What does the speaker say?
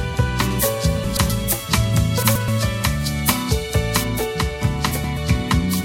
(no speech)